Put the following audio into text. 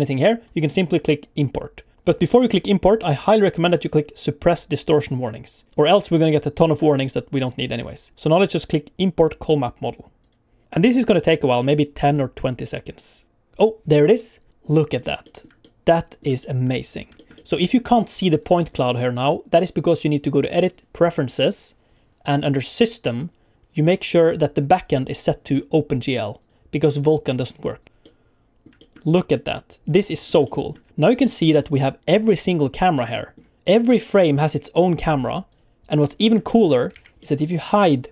anything here, you can simply click import. But before you click import, I highly recommend that you click suppress distortion warnings, or else we're going to get a ton of warnings that we don't need anyways. So now let's just click import Colmap model. And this is going to take a while, maybe 10 or 20 seconds. Oh, there it is. Look at that. That is amazing. So if you can't see the point cloud here now, that is because you need to go to Edit, Preferences, and under System, you make sure that the backend is set to OpenGL, because Vulkan doesn't work. Look at that. This is so cool. Now you can see that we have every single camera here. Every frame has its own camera. And what's even cooler is that if you hide